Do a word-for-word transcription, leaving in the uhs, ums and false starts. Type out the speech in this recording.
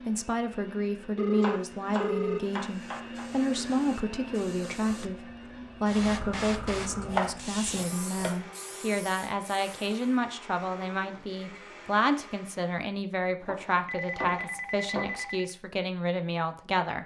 In spite of her grief, her demeanor was lively and engaging, and her smile particularly attractive, lighting up her whole face in the most fascinating manner. Hear that, as I occasion much trouble, they might be glad to consider any very protracted attack a sufficient excuse for getting rid of me altogether.